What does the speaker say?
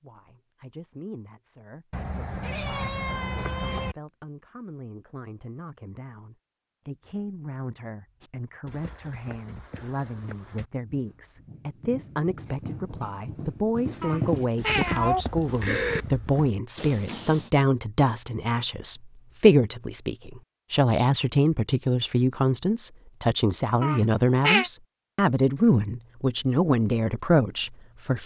Why, I just mean that, sir. I felt uncommonly inclined to knock him down. They came round her and caressed her hands lovingly with their beaks. At this unexpected reply, the boys slunk away to the college schoolroom. Their buoyant spirits sunk down to dust and ashes, figuratively speaking. Shall I ascertain particulars for you, Constance, touching salary and other matters? Habited ruin, which no one dared approach, for